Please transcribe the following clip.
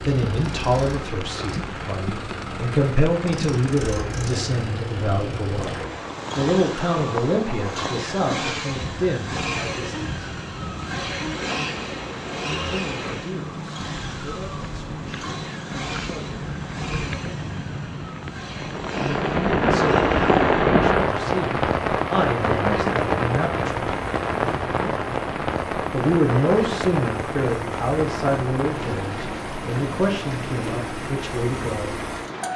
been an intolerant force to the party and compelled me to leave the work and descend into the valley below. The little town of Olympia to the south became dim at distance. But we were no sooner fairly out of sight of the little village than the question came up which way to go.